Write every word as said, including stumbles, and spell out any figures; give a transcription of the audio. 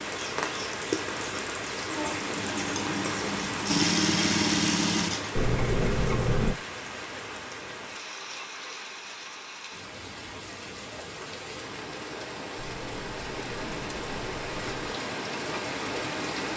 (no speech)